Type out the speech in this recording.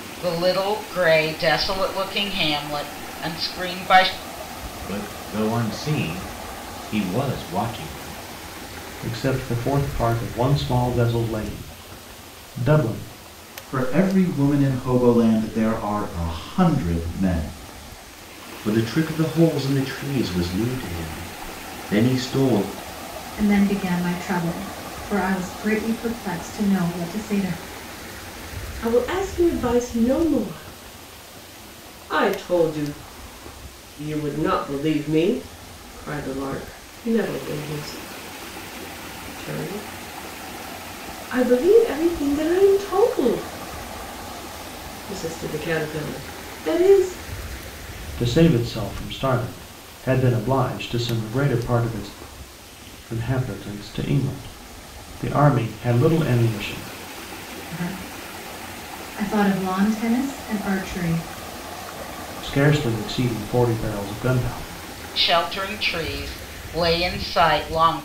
The little, gray, desolate-looking hamlet, unscreened by... But though unseen, he was watching them. Except the fourth part of one small vessel's lane. Dublin. For every woman in Hoboland there are 100 men. For the trick of the holes in the trees was new to him. Then he stole. And then began my trouble, for I was greatly perplexed to know what to say to her. I will ask your advice no more. I told you you would not believe me, cried the lark, nettling in his turn. I believe everything that I am told, persisted the caterpillar. That is, to save itself from starving, had been obliged to send the greater part of its inhabitants to England. The army had little ammunition. I thought of lawn tennis and archery. Scarcely exceeding 40 barrels of gunpowder. Sheltering trees lay in sight long